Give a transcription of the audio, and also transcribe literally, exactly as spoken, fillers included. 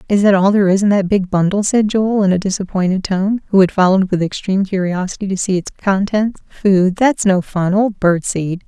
Is that all there is in that big bundle? Said Joel in a disappointed tone, who had followed with extreme curiosity to see its contents. Food, that's no fun, old birdseed.